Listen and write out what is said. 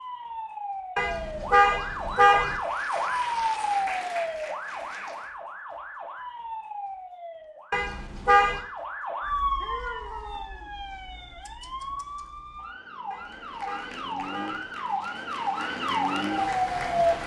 (no speech)